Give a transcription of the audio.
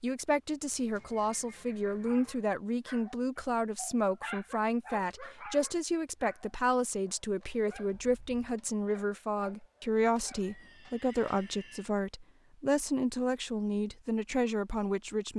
You expected to see her colossal figure loom through that reeking blue cloud of smoke from frying fat, just as you expect the Palisades to appear through a drifting Hudson River fog. Curiosity, like other objects of art, less an intellectual need than a treasure upon which rich